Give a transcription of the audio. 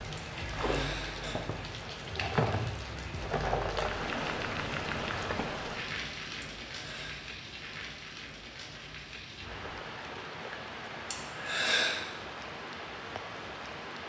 (no speech)